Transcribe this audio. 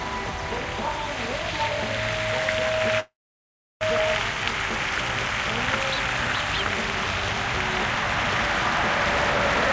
(no speech)